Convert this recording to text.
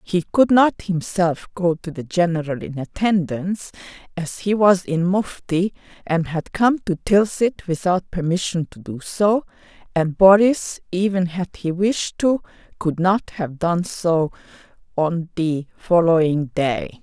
He could not himself go to the general in attendance, as he was in Mufti and had come to Tilsit without permission to do so, and Boris, even had he wished to, could not have done so on the following day.